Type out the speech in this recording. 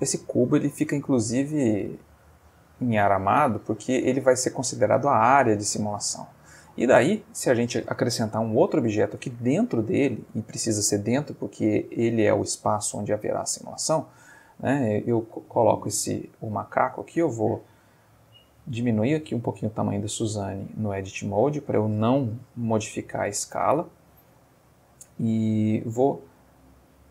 Esse cubo ele fica inclusive em aramado porque ele vai ser considerado a área de simulação. E daí, se a gente acrescentar um outro objeto aqui dentro dele, e precisa ser dentro porque ele é o espaço onde haverá a simulação, né? Eu coloco o macaco aqui, eu vou diminuir aqui um pouquinho o tamanho da Suzane no Edit Mode para eu não modificar a escala. E vou